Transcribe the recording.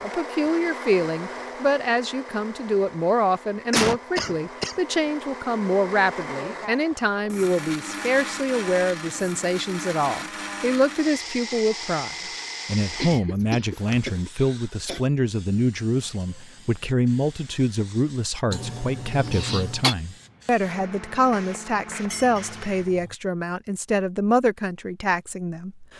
a peculiar feeling, but as you come to do it more often and more quickly, the change will come more rapidly, and in time you will be scarcely aware of the sensations at all. He looked at his pupil with pride. And at home, a magic lantern filled with the splendors of the New Jerusalem would carry multitudes of rootless hearts quite captive for a time. Better had the colonists tax themselves to pay the extra amount instead of the mother country taxing them.